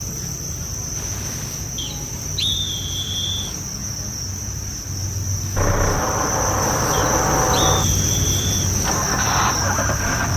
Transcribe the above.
(no speech)